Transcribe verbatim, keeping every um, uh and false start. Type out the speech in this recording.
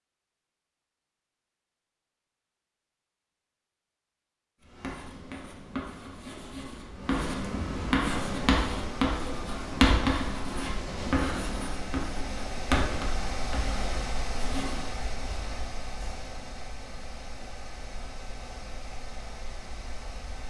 (no speech)